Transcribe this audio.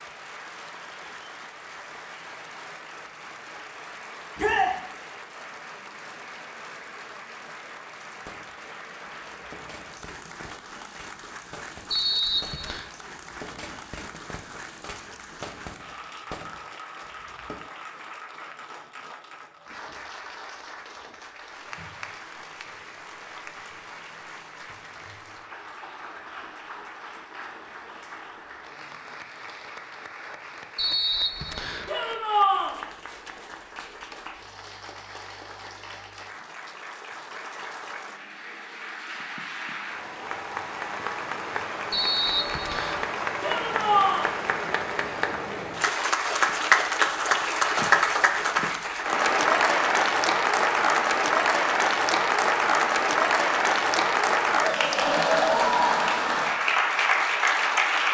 Good.